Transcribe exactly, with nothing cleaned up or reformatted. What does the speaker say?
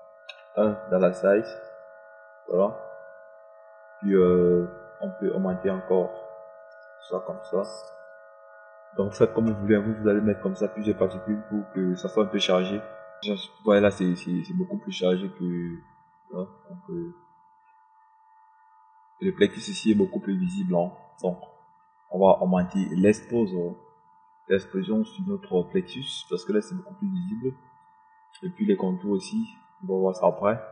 un dans la size, voilà. Puis euh, on peut augmenter encore ça comme ça. Donc faites comme vous voulez, vous, vous allez mettre comme ça plusieurs particules pour que ça soit un peu chargé. Voilà, là c'est beaucoup plus chargé que là. Donc, euh, le plexus ici est beaucoup plus visible, hein. Donc on va augmenter l'explosion l'explosion sur notre plexus parce que là c'est beaucoup plus visible. Et puis les contours aussi, on va voir ça après.